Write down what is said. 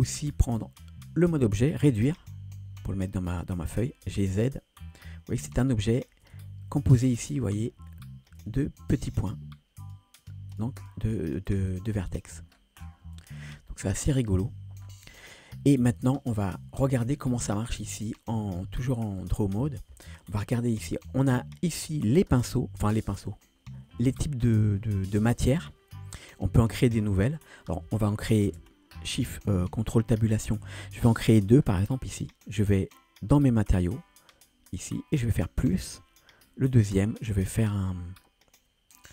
aussi prendre le mode objet, réduire, pour le mettre dans ma feuille, GZ. Vous voyez que c'est un objet composé ici, vous voyez, de petits points, donc de vertex. Donc c'est assez rigolo. Et maintenant, on va regarder comment ça marche ici, toujours en draw mode. On va regarder ici, on a ici les pinceaux, les types de matières. On peut en créer des nouvelles. Alors, on va en créer Shift, contrôle tabulation. Je vais en créer 2 par exemple ici. Je vais dans mes matériaux ici et je vais faire plus. Le deuxième, je vais faire